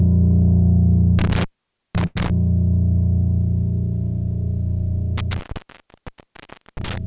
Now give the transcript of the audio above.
(no speech)